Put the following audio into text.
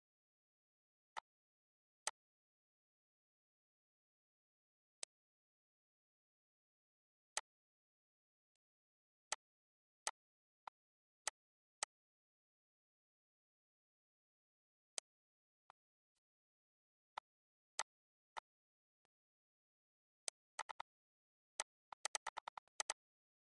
(no speech)